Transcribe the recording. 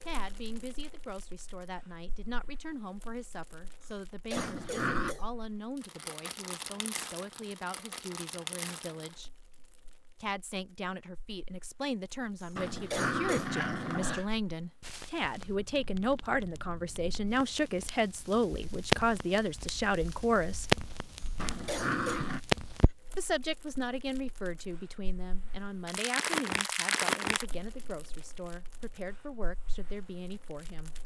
Tad, being busy at the grocery store that night, did not return home for his supper, so that the banker's visit was all unknown to the boy, who was going stoically about his duties over in the village. Tad sank down at her feet and explained the terms on which he had procured Jim from Mr. Langdon. Tad, who had taken no part in the conversation, now shook his head slowly, which caused the others to shout in chorus. The subject was not again referred to between them, and on Monday afternoon, Tad Butler was again at the grocery store, prepared for work should there be any for him.